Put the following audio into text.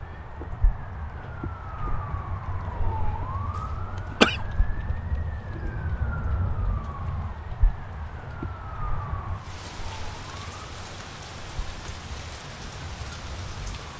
(no speech)